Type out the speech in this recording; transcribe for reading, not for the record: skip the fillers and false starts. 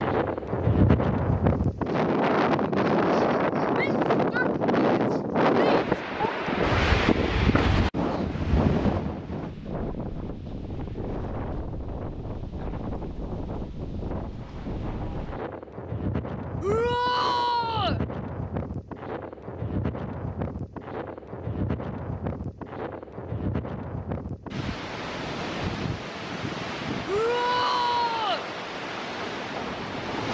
(no speech)